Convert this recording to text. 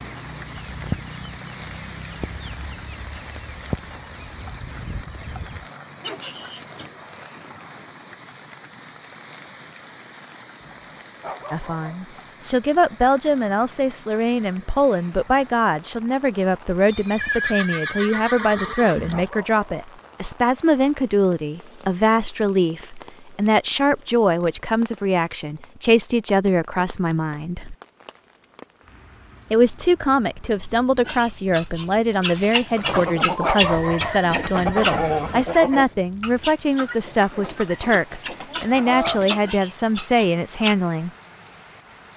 F1. She'll give up Belgium and Alsace-Lorraine and Poland, but by God, she'll never give up the road to Mesopotamia till you have her by the throat and make her drop it. A spasm of incredulity, a vast relief, and that sharp joy which comes of reaction chased each other across my mind. It was too comic to have stumbled across Europe and lighted on the very headquarters of the puzzle we had set out to unriddle. I said nothing, reflecting that the stuff was for the Turks, and they naturally had to have some say in its handling.